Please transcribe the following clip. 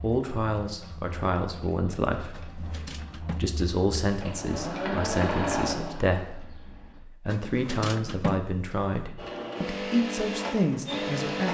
All trials are trials for one's life, just as all sentences are sentences of death. And 3 times have I been tried. To eat such things as are